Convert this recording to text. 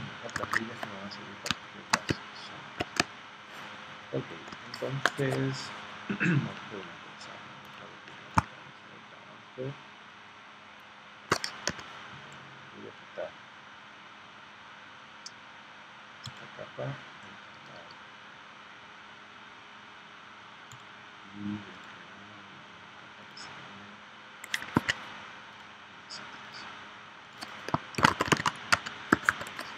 Las plantillas que me van a servir para las sombras. Ok, entonces vamos a ver una cosa. Voy a quitar esta capa y voy a crear una capa que se llame